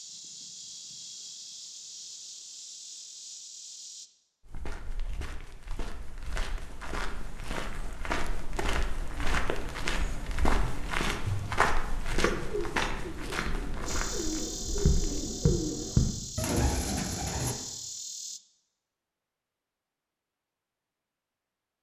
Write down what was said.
(no speech)